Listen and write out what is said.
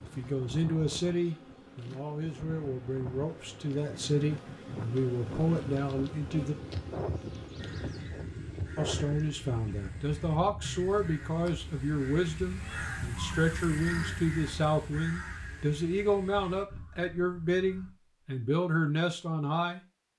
If he goes into a city, then all Israel will bring ropes to that city, and we will pull it down into the... A stone is found there. Does the hawk soar because of your wisdom and stretch her wings to the south wind? Does the eagle mount up at your bidding and build her nest on high?